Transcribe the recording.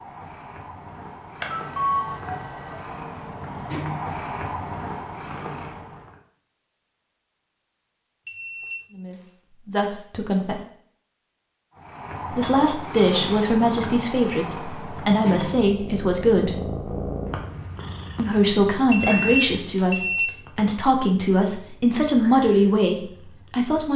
Thus to confess. This last dish was Her Majesty's favourite, and I must say it was good. Her so kind and gracious to us, and talking to us in such a motherly way, I thought